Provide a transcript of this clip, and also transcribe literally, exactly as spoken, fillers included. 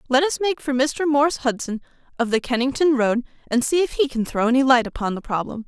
Let us make for Mister Morse Hudson of the Kennington Road and see if he can throw any light upon the problem.